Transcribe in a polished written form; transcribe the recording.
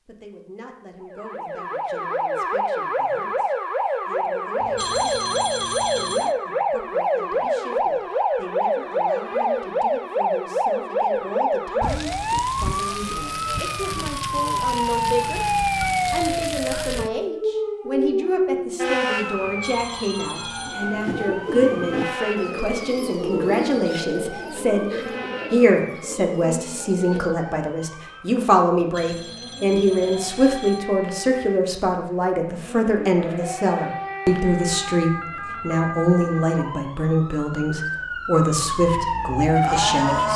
but they would not let him go without a general inspection of the house. And although they never allowed him to do it for himself again all the time. It was my fault I'm no bigger. I'm big enough for my age. When he drew up at the stable door, Jack came out, and after a good many friendly questions and congratulations, said, "Here," said West, seizing Colette by the wrist, "you follow me, Brave." And he ran swiftly toward a circular spot of light at the further end of the cellar. Through the street, now only lighted by burning buildings or the swift glare of the shells.